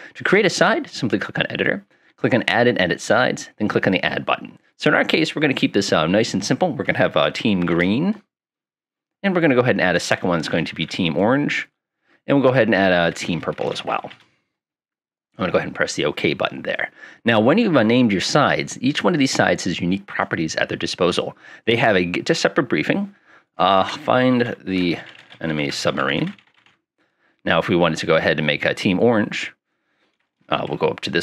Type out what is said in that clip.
To create a side, simply click on Editor, click on Add and Edit Sides, then click on the Add button. So in our case, we're going to keep this nice and simple. We're going to have Team Green, and we're going to go ahead and add a second one that's going to be Team Orange, and we'll go ahead and add Team Purple as well. I'm going to go ahead and press the OK button there. Now, when you've named your sides, each one of these sides has unique properties at their disposal. They have a separate briefing. Find the enemy submarine. Now, if we wanted to go ahead and make a Team Orange, we'll go up to this